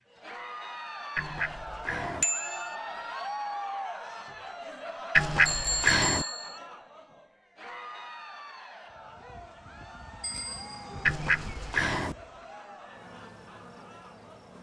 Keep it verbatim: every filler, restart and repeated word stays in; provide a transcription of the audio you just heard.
(no speech)